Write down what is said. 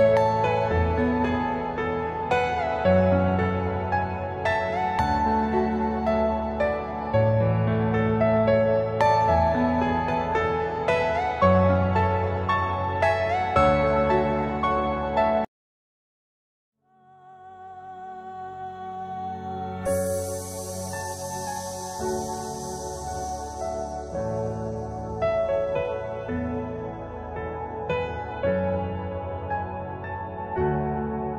(no speech)